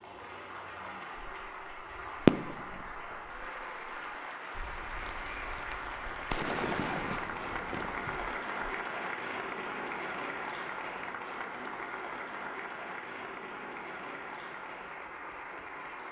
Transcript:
(no speech)